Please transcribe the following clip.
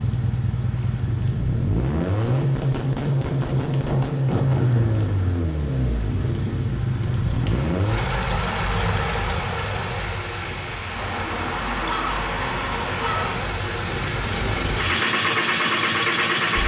(no speech)